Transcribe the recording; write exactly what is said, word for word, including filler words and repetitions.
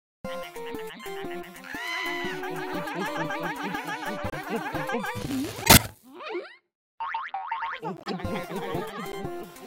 (no speech)